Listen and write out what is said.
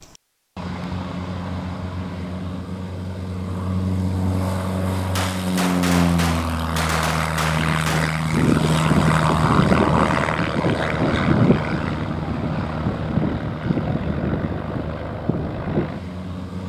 (no speech)